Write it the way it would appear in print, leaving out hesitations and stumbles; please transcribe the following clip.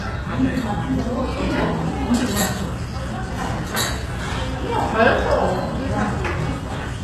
(no speech)